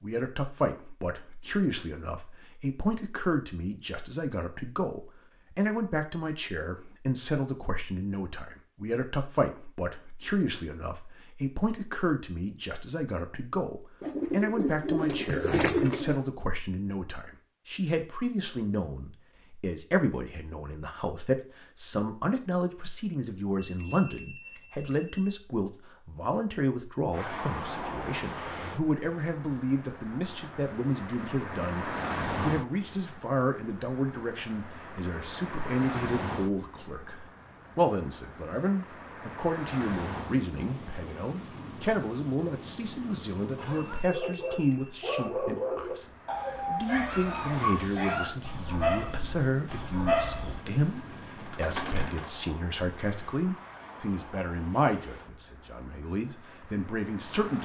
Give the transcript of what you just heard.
We had a tough fight, but, curiously enough, a point occurred to me just as I got up to go, and I went back to my chair and settled the question in no time. We had a tough fight, but, curiously enough, a point occurred to me just as I got up to go, and I went back to my chair and settled the question in no time. She had previously known, as everybody had known in the house, that some unacknowledged proceedings of yours in London had led to Miss Gwilt's voluntary withdrawal from her situation. Who would ever have believed that the mischief that woman's beauty has done could have reached as far in the downward direction as our superannuated old clerk? Well then, said Glenarvan, according to your mode of reasoning, Paganel, cannibalism will not cease in New Zealand until her pastures teem with sheep and oxen. Do you think the Major would listen to you, sir, if you spoke to him? Asked Pedgift Senior sarcastically. Things better in my judgment, said John Mangles, than braving certain